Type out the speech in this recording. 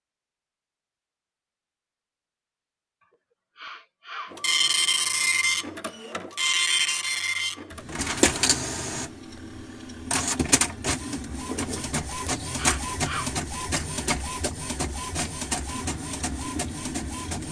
(no speech)